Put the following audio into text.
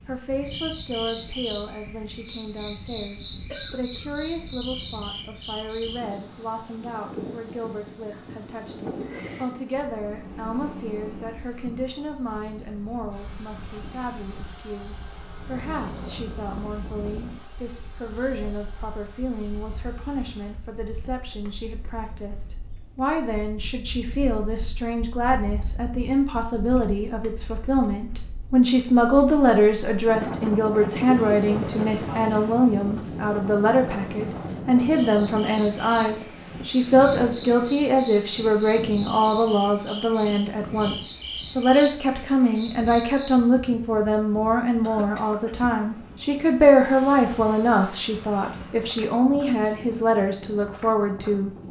Her face was still as pale as when she came downstairs, but a curious little spot of fiery red blossomed out where Gilbert's lips had touched it. Altogether, Alma feared that her condition of mind and morals must be sadly askew. Perhaps, she thought mournfully, this perversion of proper feeling was her punishment for the deception she had practiced. Why, then, should she feel this strange gladness at the impossibility of its fulfillment? When she smuggled the letters addressed in Gilbert's handwriting to Miss Anna Williams out of the letter packet and hid them from Anna's eyes, she felt as guilty as if she were breaking all the laws of the land at once. The letters kept coming, and I kept on looking for them more and more all the time. She could bear her life well enough, she thought, if she only had his letters to look forward to.